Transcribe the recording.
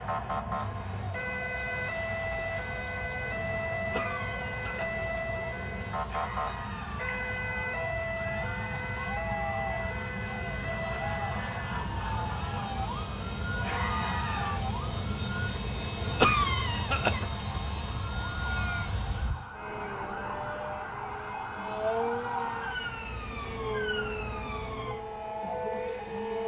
(no speech)